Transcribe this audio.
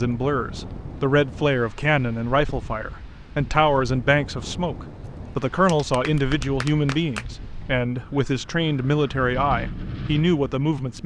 and blurs, the red flare of cannon and rifle fire, and towers and banks of smoke. But the colonel saw individual human beings, and, with his trained military eye, he knew what the movements